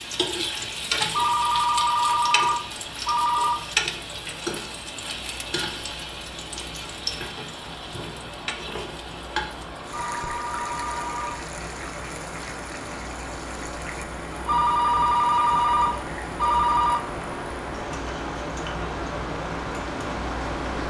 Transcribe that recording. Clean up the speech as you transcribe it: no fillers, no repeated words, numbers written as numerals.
(no speech)